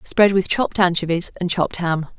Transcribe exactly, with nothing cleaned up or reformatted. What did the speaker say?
Spread with chopped anchovies and chopped ham.